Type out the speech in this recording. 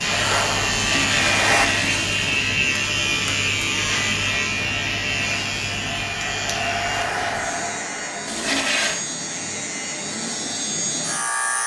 (no speech)